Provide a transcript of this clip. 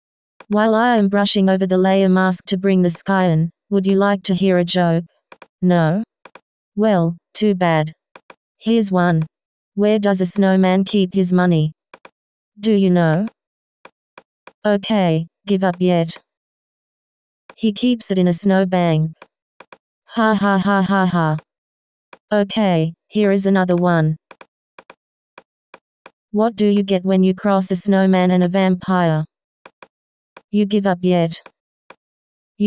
While I am brushing over the layer mask to bring the sky in, would you like to hear a joke? No? Well, too bad. Here's one. Where does a snowman keep his money? Do you know? Okay, give up yet. He keeps it in a snowbank. Ha ha ha ha ha. Okay, here is another one. What do you get when you cross a snowman and a vampire? You give up yet.